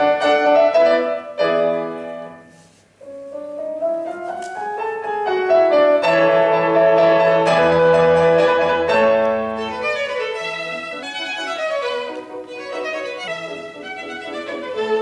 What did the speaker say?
(no speech)